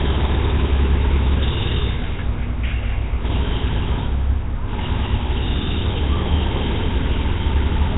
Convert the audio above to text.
(no speech)